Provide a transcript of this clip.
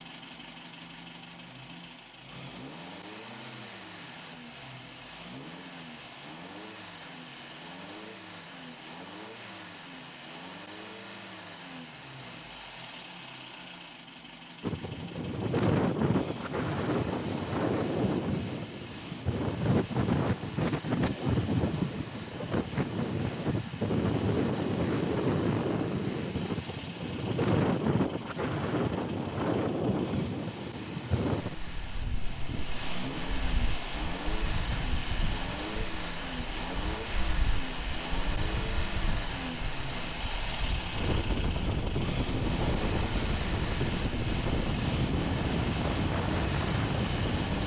(no speech)